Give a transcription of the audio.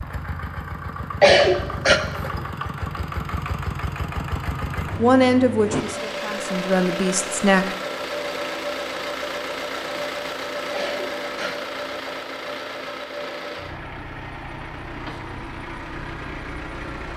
one end of which was still fastened around the beast's neck.